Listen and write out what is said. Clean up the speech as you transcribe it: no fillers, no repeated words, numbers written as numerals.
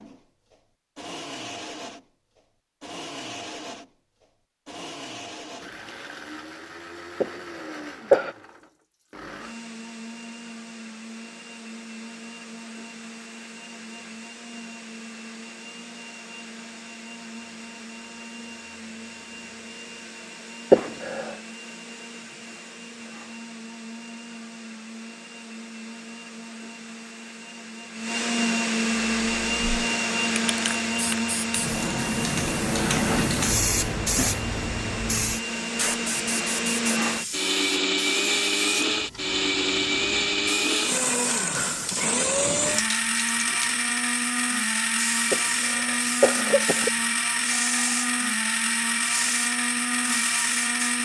(no speech)